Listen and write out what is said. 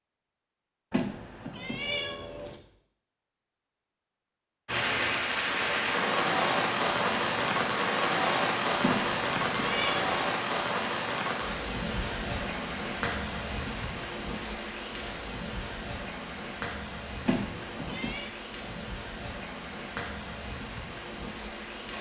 (no speech)